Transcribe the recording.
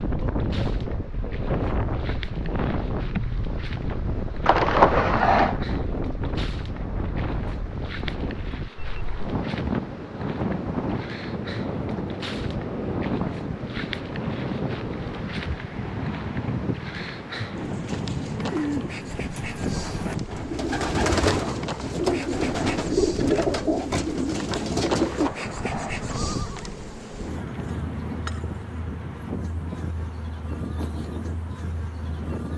(no speech)